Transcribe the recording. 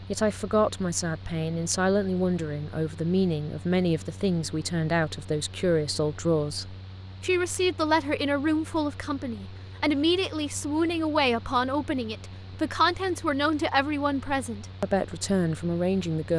Yet I forgot my sad pain in silently wondering over the meaning of many of the things we turned out of those curious old drawers. She received the letter in a room full of company, and immediately swooning away upon opening it. The contents were known to everyone present. Babette returned from arranging the girl